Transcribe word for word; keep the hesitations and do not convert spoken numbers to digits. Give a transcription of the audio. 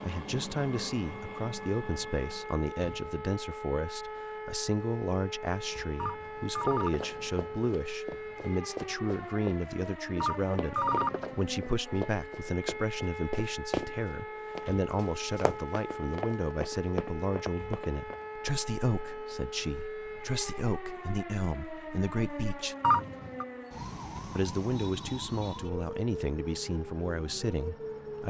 I had just time to see, across the open space on the edge of the denser forest, a single large ash tree whose foliage showed bluish amidst the truer green of the other trees around it, when she pushed me back with an expression of impatience and terror, and then almost shut out the light from the window by setting up a large old book in it. "Trust the oak," said she. "Trust the oak, and the elm, and the great beech." But as the window was too small to allow anything to be seen from where I was sitting, I